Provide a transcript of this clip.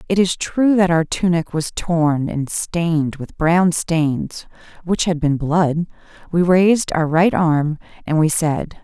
It is true that our tunic was torn and stained with brown stains, which had been blood. We raised our right arm, and we said,